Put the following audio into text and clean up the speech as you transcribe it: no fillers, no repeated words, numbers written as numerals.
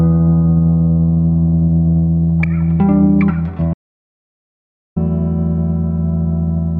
(no speech)